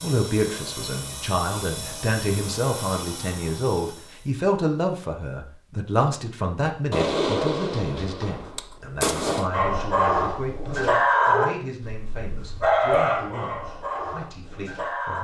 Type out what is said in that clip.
Although Beatrice was only a child, and Dante himself hardly 10 years old, he felt a love for her that lasted from that minute until the day of his death, and that inspired him to write with great power and made his name famous throughout the world. Mighty fleet of